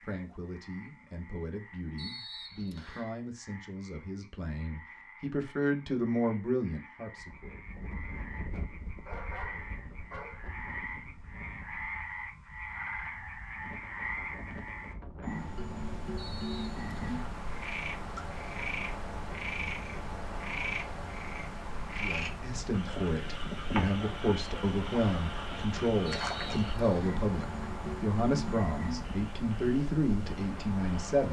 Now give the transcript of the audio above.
tranquility, and poetic beauty being prime essentials of his playing, he preferred to the more brilliant harpsichord. You are destined for it. You have the force to overwhelm, control, compel the public. Johannes Brahms, 1833 to 1897.